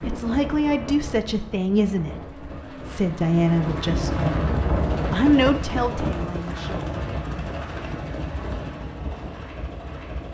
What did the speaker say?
"It's likely I'd do such a thing, isn't it?" said Diana with just scorn. "I'm no telltale, ain't she?"